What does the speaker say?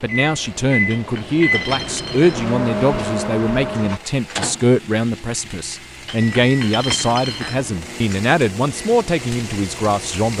But now she turned and could hear the blacks urging on their dogs as they were making an attempt to skirt round the precipice and gain the other side of the chasm. He nodded once more, taking into his grasp Jean